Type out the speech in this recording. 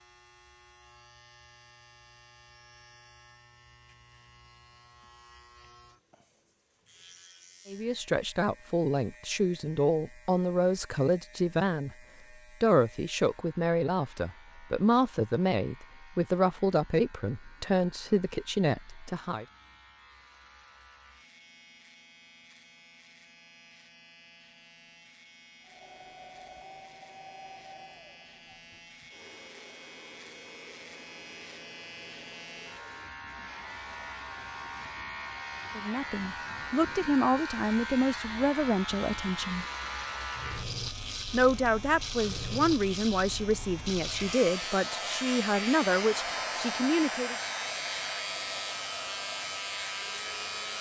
Avia stretched out full-length, shoes and all, on the rose-coloured divan. Dorothy shook with merry laughter, but Martha, the maid, with the ruffled-up apron, turned to the kitchenette to hide. Did nothing, looked at him all the time with the most reverential attention. No doubt that was one reason why she received me as she did, but she had another which she communicated.